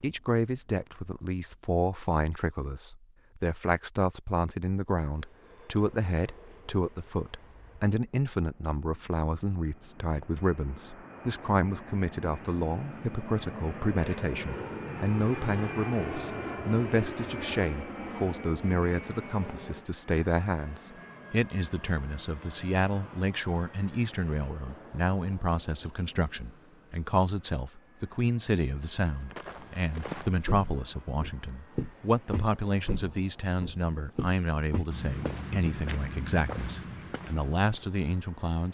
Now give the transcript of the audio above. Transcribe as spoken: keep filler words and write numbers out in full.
Each grave is decked with at least four fine tricolours. There are flagstaffs planted in the ground, two at the head, two at the foot, and an infinite number of flowers and wreaths tied with ribbons. This crime was committed after long, hypocritical premeditation, and no pang of remorse, no vestige of shame, forced those myriads of accomplices to stay their hands. It is the terminus of the Seattle, Lakeshore, and Eastern Railroad, now in process of construction, and calls itself the Queen City of the Sound and the metropolis of Washington. What the populations of these towns number, I am not able to say with anything like exactness. And the last of the angel clouds